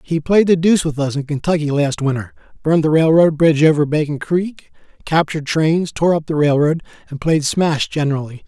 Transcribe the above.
He played the deuce with us in Kentucky last winter, burned the railroad bridge over Bacon Creek, captured trains, tore up the railroad, and played smash generally.